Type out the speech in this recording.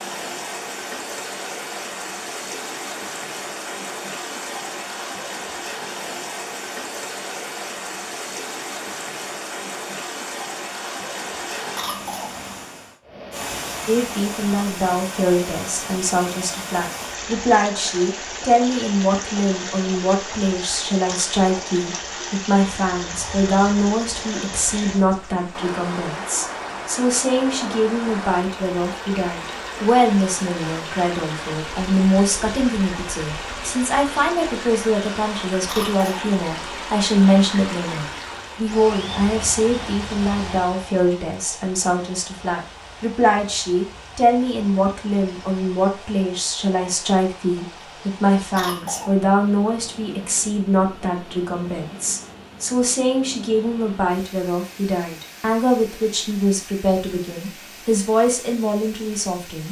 Hey people like thou, here it is, and Southwest replied she, tell me in what limb or in what place shall I strike thee with my fangs, for thou knowest we exceed not that recompense. So saying, she gave him a bite whereof he died. Well, Miss Maria, cried Orford, and the most cutting thing he could say, since I find my proposal that the country has put you out of humour, I shall mention it no more. Behold, I have saved thee from that thou, Furites, and Southwest of Flat. Replied she, tell me in what limb or in what place shall I strike thee with my fangs, for thou knowest we exceed not that recompense. So saying, she gave him a bite whereof he died. Anger with which he was prepared to begin, his voice involuntarily softened,